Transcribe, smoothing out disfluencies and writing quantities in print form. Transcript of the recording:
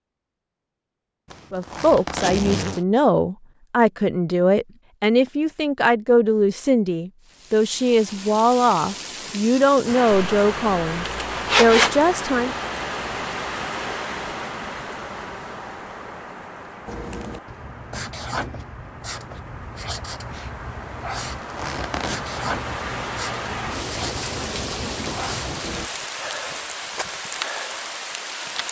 But folks I used to know, I couldn't do it. And if you think I'd go to Lucindy, though she is wall off, you don't know Joe Collins. There was just time.